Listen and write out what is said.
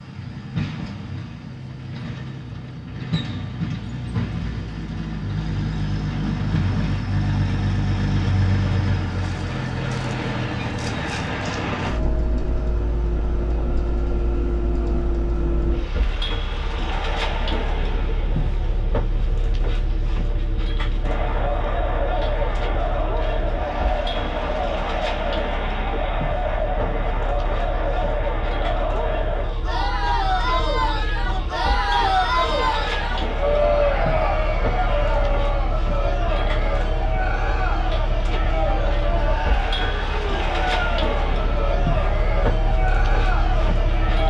(no speech)